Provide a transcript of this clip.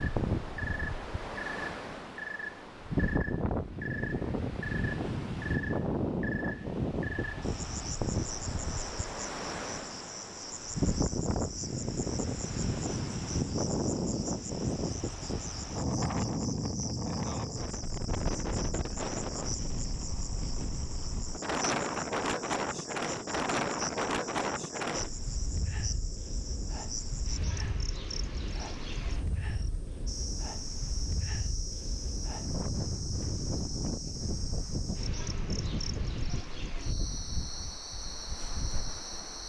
(no speech)